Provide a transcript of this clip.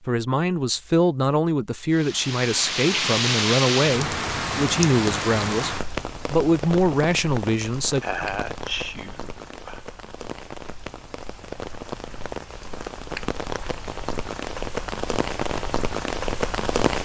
for his mind was filled not only with the fear that she might escape from him and run away, which he knew was groundless, but with more rational visions such